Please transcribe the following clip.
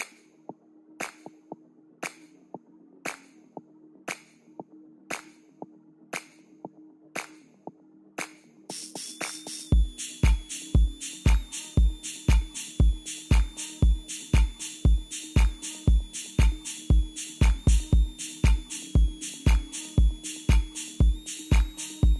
(no speech)